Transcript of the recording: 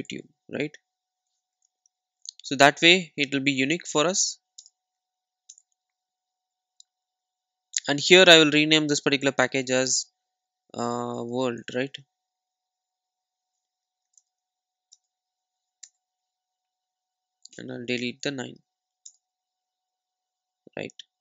YouTube, right? So that way it will be unique for us. And here I will rename this particular package as world, right? And I'll delete the 9, right?